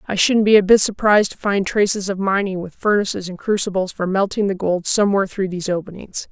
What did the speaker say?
I shouldn't be a bit surprised to find traces of mining with furnaces and crucibles for melting the gold somewhere through these openings.